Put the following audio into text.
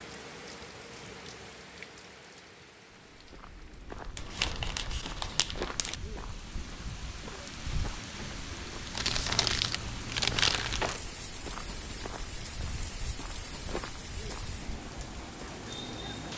(no speech)